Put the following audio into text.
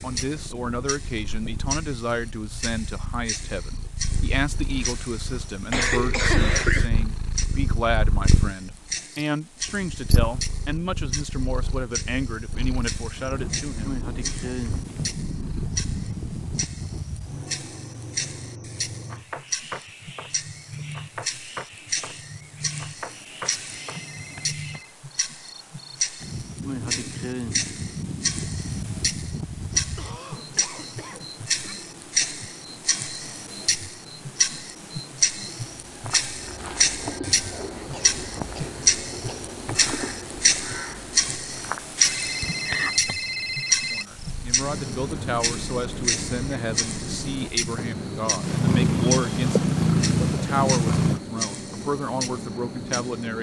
On this or another occasion, Etana desired to ascend to highest heaven. He asked the eagle to assist him, and the bird assented, saying, "Be glad, my friend." And, strange to tell, and much as Mr. Morris would have been angered if anyone had foreshadowed it to him, Nimrod then built a tower so as to ascend to heaven to see Abraham's God, and to make war against him. But the tower was overthrown. Further onward, the broken tablet narrates